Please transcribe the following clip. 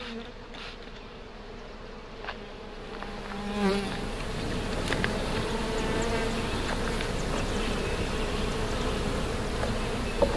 (no speech)